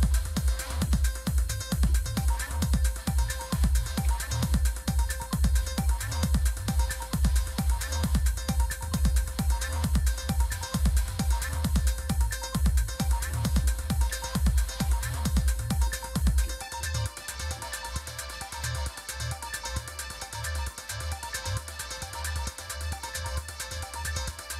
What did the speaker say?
(no speech)